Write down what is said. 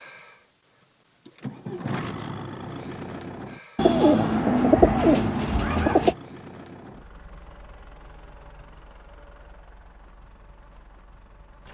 (no speech)